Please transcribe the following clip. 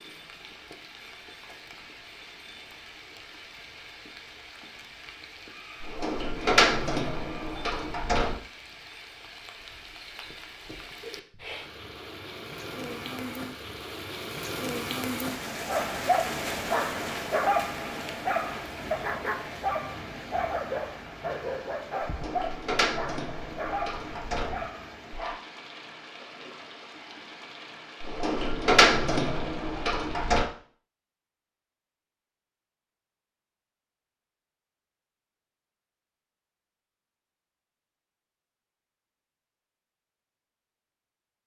(no speech)